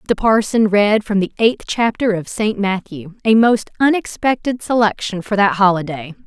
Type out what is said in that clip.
The parson read from the 8th chapter of St. Matthew, a most unexpected selection for that holiday.